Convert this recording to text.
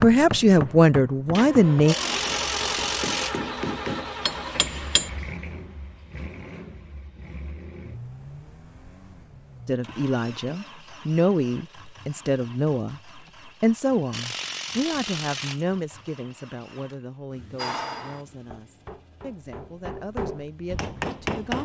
Perhaps you have wondered why the name instead of Elijah, Noe instead of Noah, and so on. We ought to have no misgivings about whether the Holy Ghost dwells in us. For example, that others may be attracted to the gospel.